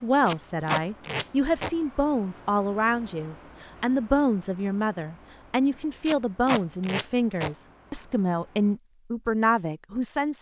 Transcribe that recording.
"Well," said I, "you have seen bones all around you, and the bones of your mother, and you can feel the bones in your fingers. Eskimo in Upernavik, who sends